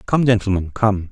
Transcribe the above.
Come, gentlemen, come.